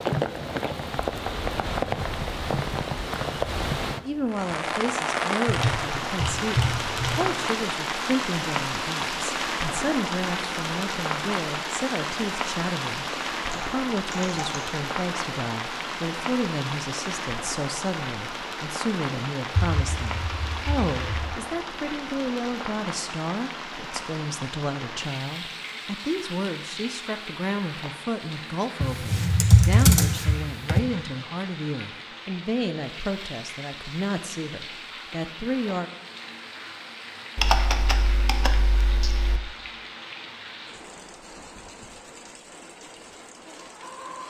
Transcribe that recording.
Even while our faces glowed with intense heat, cold shivers were creeping down our backs, and sudden drafts from an open door set our teeth chattering, upon which Moses returned thanks to God for affording them his assistance so suddenly and sooner than he had promised them. "Oh, is that pretty blue yellow dot a star?" exclaims the delighted child. At these words, she struck the ground with her foot and the gulf opened, down which they went right into the heart of the earth. In vain I protest that I could not see her. That 3-yard...